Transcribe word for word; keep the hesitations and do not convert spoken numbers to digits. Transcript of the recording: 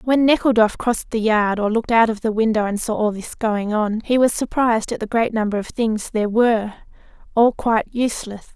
When Nekhludoff crossed the yard or looked out of the window and saw all this going on, he was surprised at the great number of things there were, all quite useless.